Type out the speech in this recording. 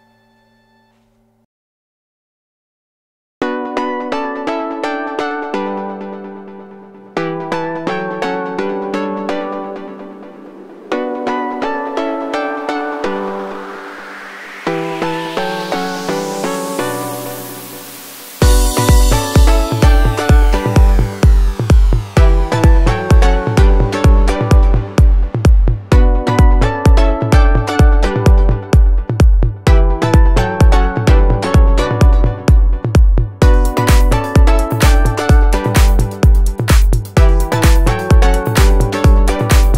(no speech)